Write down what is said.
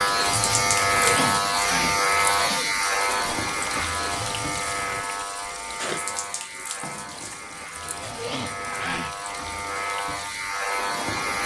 (no speech)